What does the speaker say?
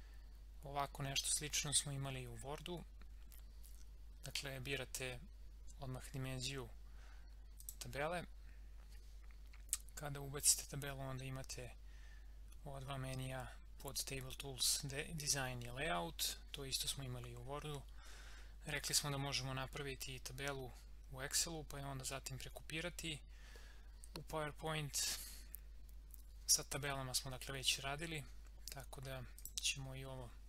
Ovako nešto slično smo imali i u Wordu. Dakle, birate odmah dimenziju tabele. Kada ubacite tabelu, onda imate ova dva menija pod Table Tools, Design i Layout. To isto smo imali i u Wordu. Rekli smo da možemo napraviti tabelu u Excelu, pa je onda zatim prekopirati u PowerPoint. Sa tabelama smo dakle već radili, tako da ćemo i ovo